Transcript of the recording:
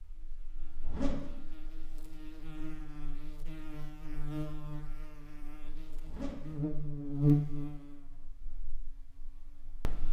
(no speech)